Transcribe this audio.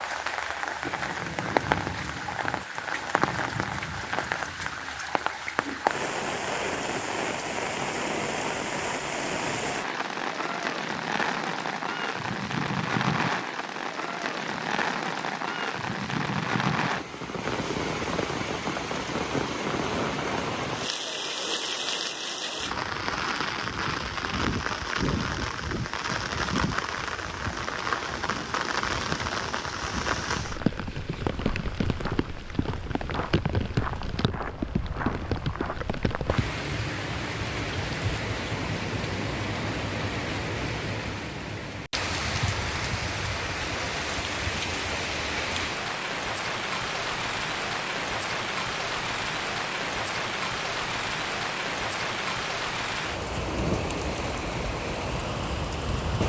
(no speech)